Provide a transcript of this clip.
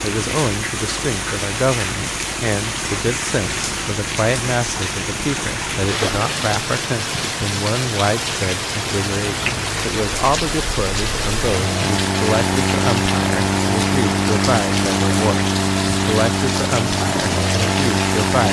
It was owing to the strength of our government and the good sense of the quiet masses of the people that it did not wrap our country in one widespread conflagration. It was obligatory on those who selected the umpire and agreed to abide by their war.